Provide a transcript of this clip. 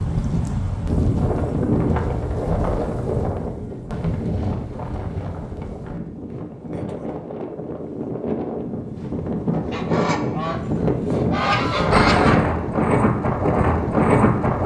(no speech)